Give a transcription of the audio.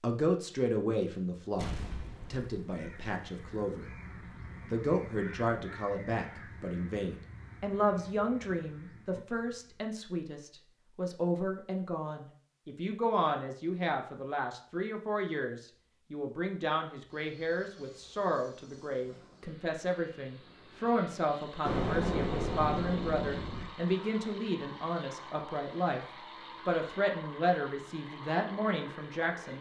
A goat strayed away from the flock, tempted by a patch of clover. The goatherd tried to call it back, but in vain. And love's young dream, the first and sweetest, was over and gone. If you go on as you have for the last 3 or 4 years, you will bring down his gray hairs with sorrow to the grave, confess everything, throw himself upon the mercy of his father and brother, and begin to lead an honest, upright life. But a threatening letter received that morning from Jackson